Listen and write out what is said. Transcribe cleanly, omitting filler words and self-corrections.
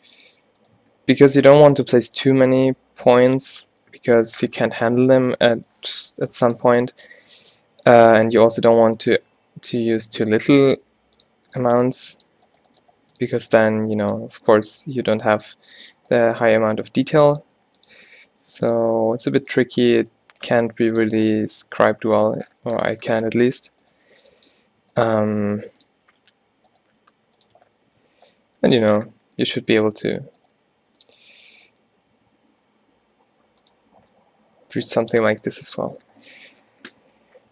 because you don't want to place too many points, because you can't handle them at some point, and you also don't want to use too little amounts, because then, you know, of course you don't have the high amount of detail. So it's a bit tricky. It can't be really scribed well, or I can at least. And you know, you should be able to do something like this as well.